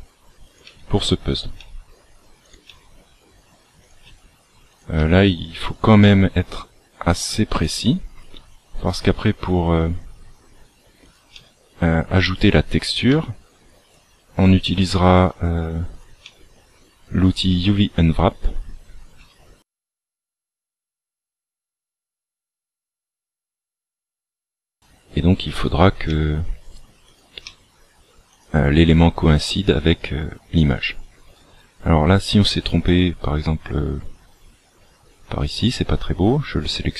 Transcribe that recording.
pour ce puzzle. Là, il faut quand même être assez précis, parce qu'après, pour ajouter la texture, on utilisera l'outil UV Unwrap. Et donc il faudra que l'élément coïncide avec l'image. Alors là, si on s'est trompé, par exemple par ici, c'est pas très beau, je le sélectionne.